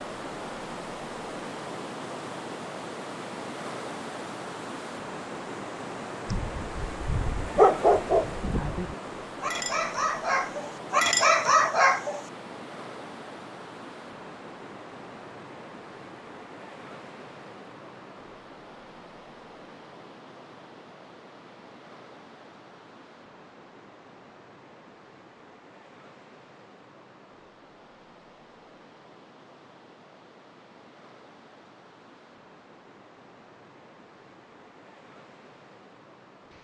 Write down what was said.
(no speech)